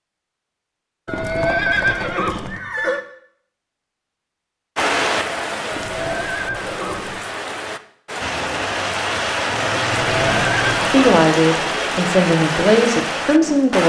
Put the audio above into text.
Eagle Ivy, and sending a blaze of crimson glory